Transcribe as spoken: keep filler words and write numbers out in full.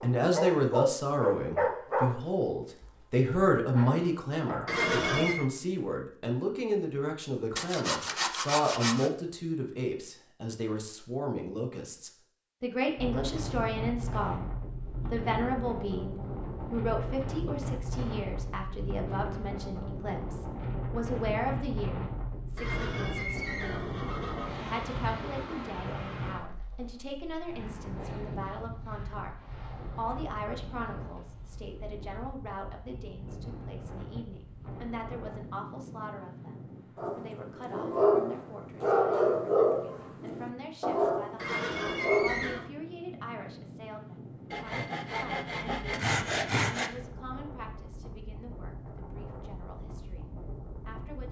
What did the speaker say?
And as they were thus sorrowing, behold, they heard a mighty clamor that came from seaward, and looking in the direction of the clamor, saw a multitude of apes as they were swarming locusts. The great English historian and scholar, the Venerable Bede, who wrote fifty or sixty years after the above-mentioned eclipse, was aware of the year sixteen sixty-four, had to calculate the day and the hour, and to take another instance from the Battle of Clontarf, all the Irish chronicles state that a general rout of the Danes took place in the evening, and that there was an awful slaughter of them, for they were cut off from their fortress by the river Liffey, and from their ships by the Humber, while the infuriated Irish assailed them, trying to fly with any means, and it was a common practice to begin the work with a brief general history, after which